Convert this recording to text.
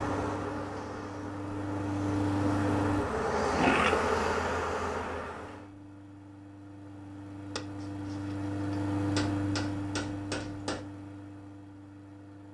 (no speech)